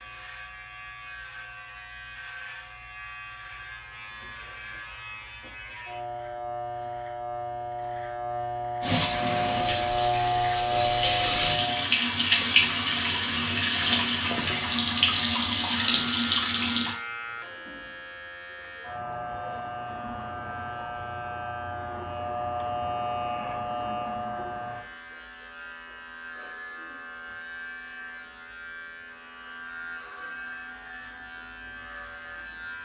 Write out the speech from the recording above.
(no speech)